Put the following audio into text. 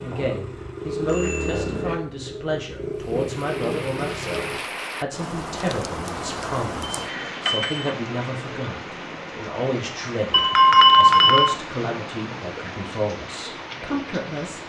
Again, his mode of testifying displeasure towards my brother or myself had something terrible in its prominence, something that we never forgot, and always dreaded as the worst calamity that could befall us. Comfortless,